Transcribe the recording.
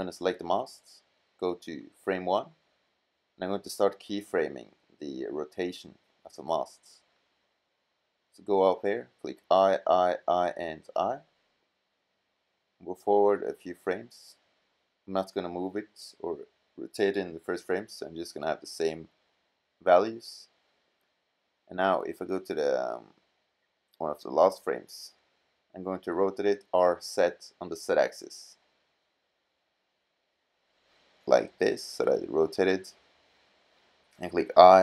I'm going to select the masts, go to frame 1, and I'm going to start keyframing the rotation of the masts. So go up here, click I, and I. Go forward a few frames. I'm not going to move it or rotate it in the first frames, so I'm just going to have the same values. And now if I go to the one of the last frames, I'm going to rotate it R-set on the Z axis. Like this, so that it rotated. And click I,